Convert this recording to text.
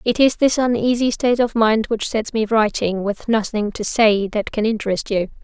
It is this uneasy state of mind which sets me writing with nothing to say that can interest you.